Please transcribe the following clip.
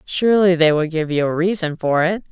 Surely they would give you a reason for it.